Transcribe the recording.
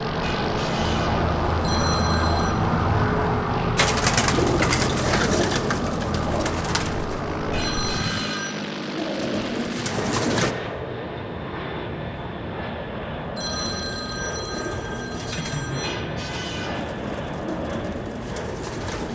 (no speech)